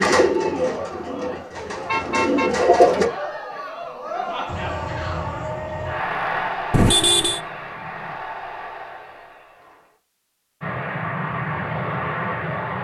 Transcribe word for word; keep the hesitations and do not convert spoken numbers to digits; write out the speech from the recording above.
(no speech)